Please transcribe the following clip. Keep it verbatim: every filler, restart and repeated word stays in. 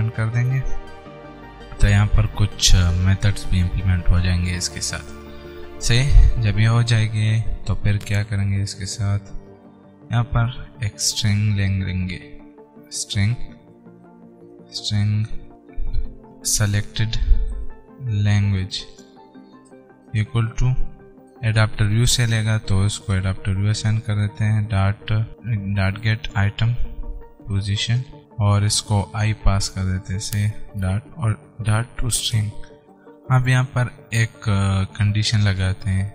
कर देंगे तो यहाँ पर कुछ मेथड्स भी इम्प्लीमेंट हो जाएंगे इसके साथ से। जब ये हो जाएगी तो फिर क्या करेंगे इसके साथ, यहाँ पर एक स्ट्रिंग लेंगे, string string selected language equal to adapter view से लेगा तो उसको एडाप्टर व्यू असाइन कर देते हैं, dot dot gate item position और इसको आई पास कर देते हैं से डॉट और डॉट टू स्ट्रिंग। अब यहाँ पर एक कंडीशन लगाते हैं